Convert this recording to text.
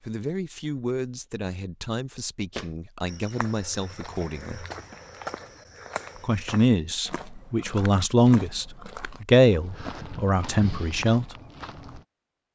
For the very few words that I had time for speaking, I governed myself accordingly. Question is, which will last longest, the gale or our temporary shelter?